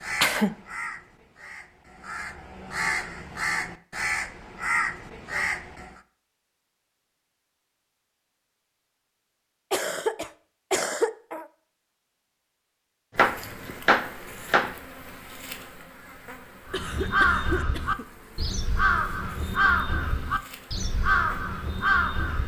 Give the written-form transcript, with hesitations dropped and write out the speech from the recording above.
(no speech)